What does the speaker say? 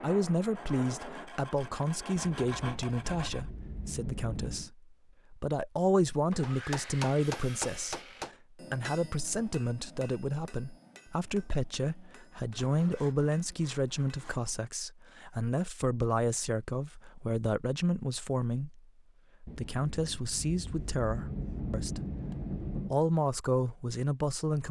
"I was never pleased at Bolkonsky's engagement to Natasha," said the Countess. "But I always wanted Nicholas to marry the princess, and had a presentiment that it would happen." After Petya had joined Obolensky's regiment of Cossacks and left for Belaya-Sierkov, where that regiment was forming, the Countess was seized with terror. First, all Moscow was in a bustle and